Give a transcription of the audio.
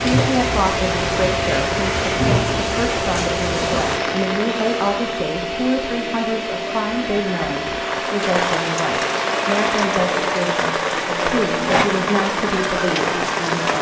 Media Caution Breaker against the search fund in the world. In a relay all the day, 200 or 300 of crime they know results in the right. Matter investigation. 2. That it is not to be believed.